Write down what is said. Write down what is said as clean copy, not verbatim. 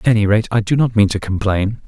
Any rate, I do not mean to complain.